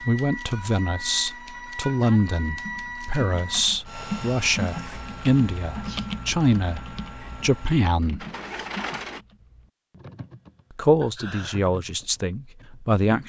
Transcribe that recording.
We went to Venice, to London, Paris, Russia, India, China, Japan. Caused, did the geologists think, by the action